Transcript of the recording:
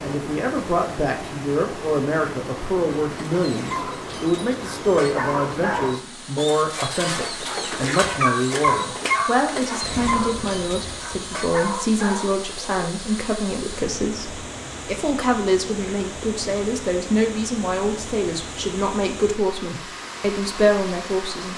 And if we ever brought back to Europe or America a pearl worth millions, it would make the story of our adventures more authentic and much more rewarding. Well, it is kind indeed, my lord, said the boy, seizing his lordship's hand and covering it with kisses. If all cavaliers wouldn't make good sailors, there is no reason why all sailors should not make good horsemen. Made them spur on their horses and